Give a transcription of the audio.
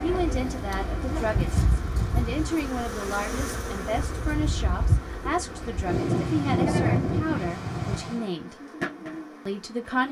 He went into that of the druggist's, and entering one of the largest and best furnished shops, asked the druggist if he had a certain powder, which he named. To the